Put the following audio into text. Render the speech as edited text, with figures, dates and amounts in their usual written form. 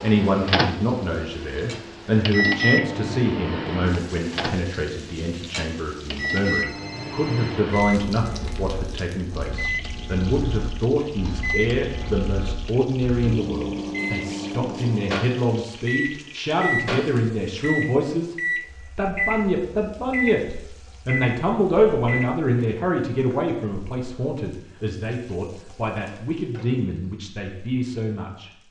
Anyone who did not know Javert, and who had chanced to see him at the moment when he penetrated the antechamber of the infirmary, could have divined nothing of what had taken place, than would have thought he was heir to the most ordinary in the world. They stopped in their headlong speed, shouting together in their shrill voices, "The Bunyip! The Bunyip!" And they tumbled over one another in their hurry to get away from a place haunted, as they thought, by that wicked demon which they fear so much.